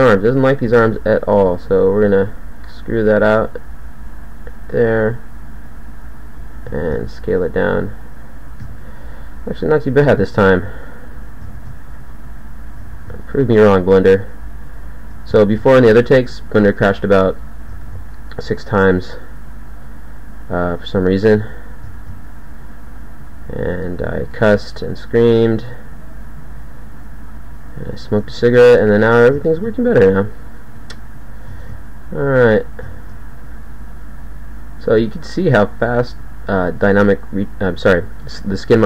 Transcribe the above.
arms. Doesn't like these arms at all, so we're gonna screw that out there and scale it down. Actually, not too bad this time. Prove me wrong, Blender. So before in the other takes, Blender crashed about 6 times for some reason, and I cussed and screamed, and I smoked a cigarette, and then now everything's working better now. Alright, so you can see how fast the skin